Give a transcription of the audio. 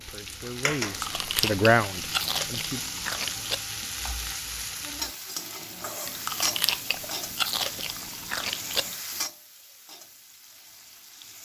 Birds were raised to the ground.